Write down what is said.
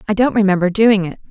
I don't remember doing it.